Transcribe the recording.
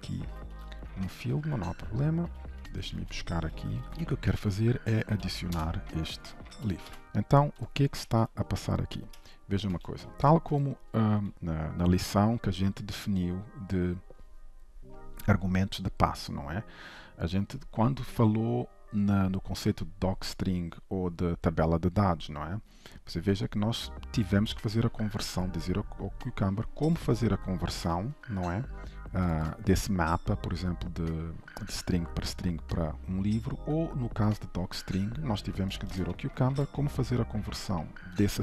aqui um field, mas não há problema. Deixem-me buscar aqui. E o que eu quero fazer é adicionar este livro. Então, o que é que está a passar aqui? Veja uma coisa. Tal como na lição que a gente definiu de argumentos de passo, não é? A gente, quando falou no conceito de docstring ou de tabela de dados, não é? Você veja que nós tivemos que fazer a conversão, dizer ao Cucumber como fazer a conversão, não é? Desse mapa, por exemplo, de string para um livro, ou no caso de docstring, nós tivemos que dizer ao Cucumber como fazer a conversão dessa